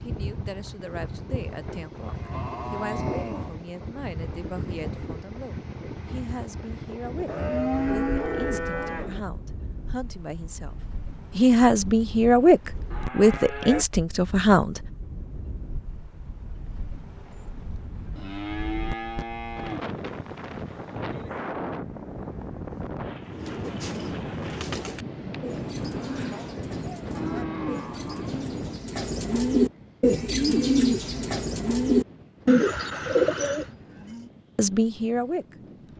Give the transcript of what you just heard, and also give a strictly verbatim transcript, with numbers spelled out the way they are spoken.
He knew that I should arrive today at ten o'clock. He was waiting for me at nine at the Barrière de Fontainebleau. He has been here a week, with the instinct of a hound, hunting by himself. He has been here a week, with the instinct of a hound. Has been here a week,